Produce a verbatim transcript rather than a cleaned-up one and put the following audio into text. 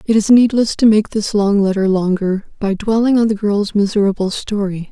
It is needless to make this long letter longer by dwelling on the girl's miserable story.